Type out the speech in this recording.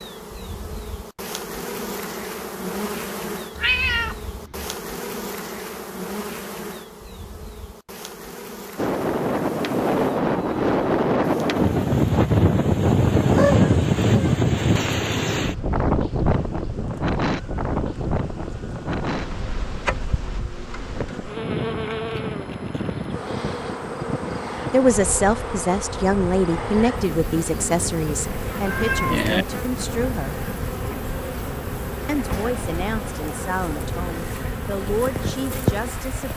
There was a self-possessed young lady connected with these accessories, and pictures went to construe her. And voice announced in solemn tones, "The Lord Chief Justice of